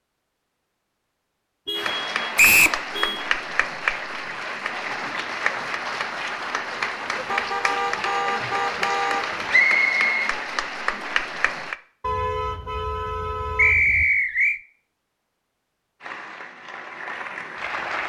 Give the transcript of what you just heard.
(no speech)